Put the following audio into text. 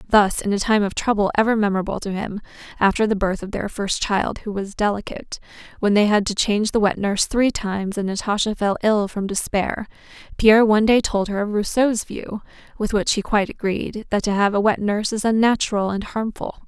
thus in a time of trouble ever memorable to him, after the birth of their first child, who was delicate, when they had to change the wet nurse 3 times and Natasha fell ill from despair, Pierre one day told her of Rousseau's view, with which he quite agreed, that to have a wet nurse is unnatural and harmful.